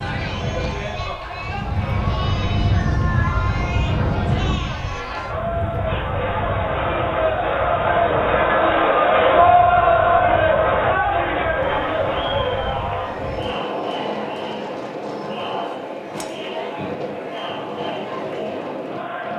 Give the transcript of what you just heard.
(no speech)